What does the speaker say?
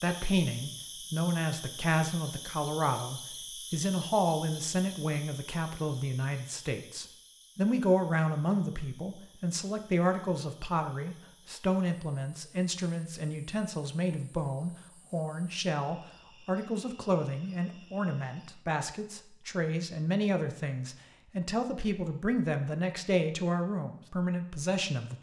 That painting, known as the Chasm of the Colorado, is in a hall in the Senate wing of the Capitol of the United States. Then we go around among the people and select the articles of pottery, stone implements, instruments, and utensils made of bone, horn, shell, articles of clothing and ornament, baskets, trays, and many other things, and tell the people to bring them the next day to our rooms, permanent possession of the